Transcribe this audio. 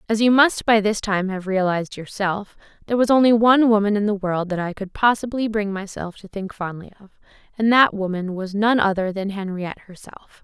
As you must by this time have realized yourself, there was only one woman in the world that I could possibly bring myself to think fondly of, and that woman was none other than Henriette herself.